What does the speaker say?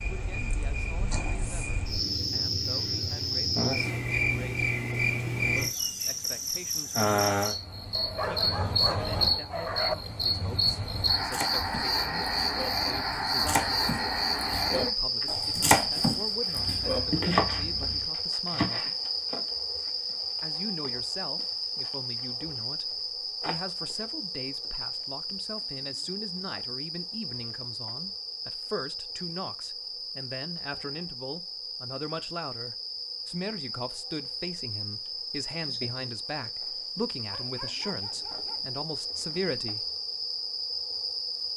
As you know yourself, if only you do know it, he has for several days past locked himself in as soon as night or even evening comes on. At first, 2 knocks, and then, after an interval, another much louder. Smerdyakov stood facing him, his hands behind his back, looking at him with assurance and almost severity.